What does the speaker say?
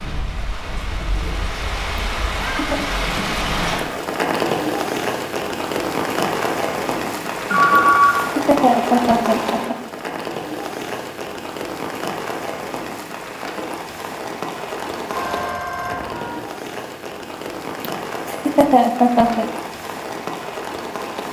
(no speech)